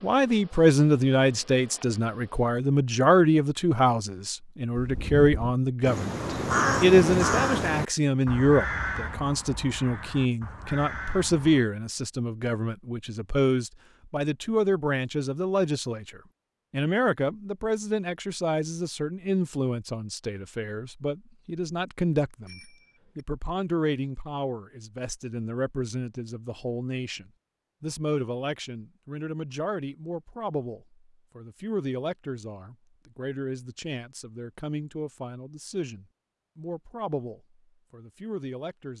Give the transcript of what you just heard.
Why the President of the United States does not require the majority of the two houses in order to carry on the government. It is an established axiom in Europe that a constitutional king cannot persevere in a system of government which is opposed by the two other branches of the legislature. In America, the president exercises a certain influence on state affairs, but he does not conduct them. The preponderating power is vested in the representatives of the whole nation. This mode of election rendered a majority more probable, for the fewer the electors are, the greater is the chance of their coming to a final decision. More probable, for the fewer the electors